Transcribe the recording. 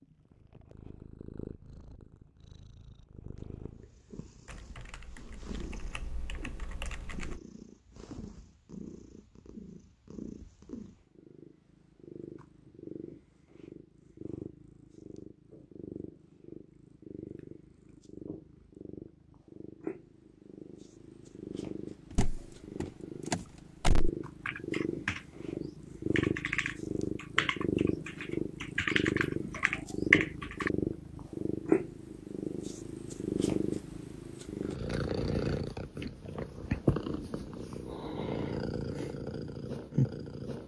(no speech)